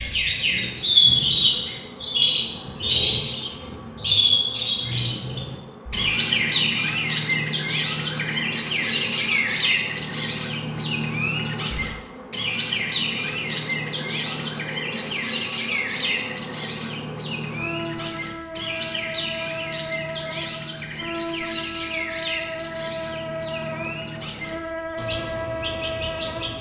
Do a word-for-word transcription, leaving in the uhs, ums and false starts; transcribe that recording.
(no speech)